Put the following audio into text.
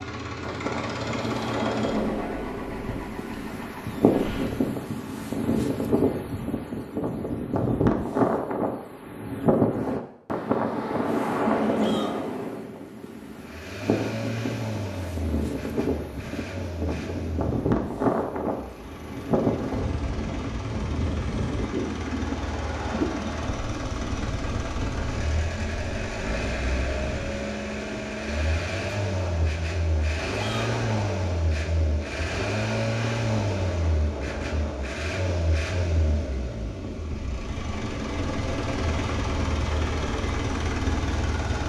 (no speech)